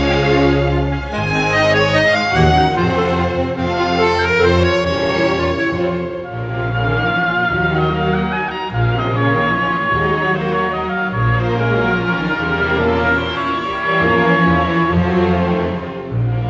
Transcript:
(no speech)